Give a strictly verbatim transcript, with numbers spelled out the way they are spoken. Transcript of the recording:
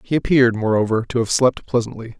He appeared, moreover, to have slept pleasantly.